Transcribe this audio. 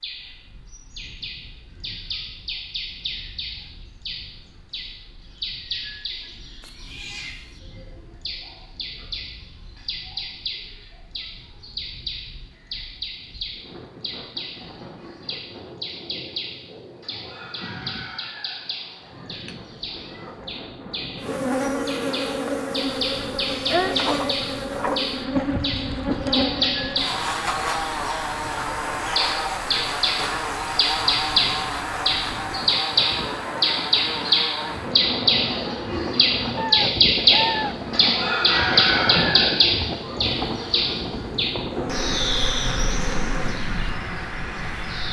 (no speech)